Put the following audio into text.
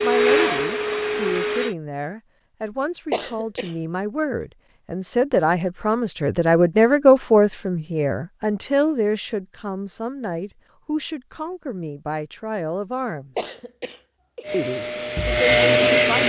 My lady, who was sitting there, at once recalled to me my word, and said that I had promised her that I would never go forth from here until there should come some knight who should conquer me by trial of arms. Lady, if they think to fight